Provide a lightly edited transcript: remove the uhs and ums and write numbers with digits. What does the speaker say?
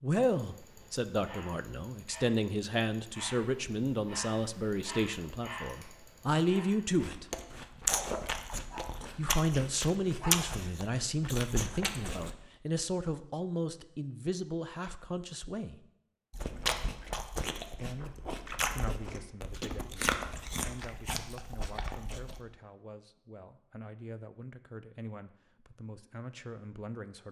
"Well," said Dr. Martineau, extending his hand to Sir Richmond on the Salisbury station platform, "I leave you to it." "You find out so many things from me that I seem to have been thinking about in a sort of almost invisible, half-conscious way." Now we just another big and that we should look in a washroom here for a towel was, well, an idea that wouldn't occur to anyone but the most amateur and blundering sort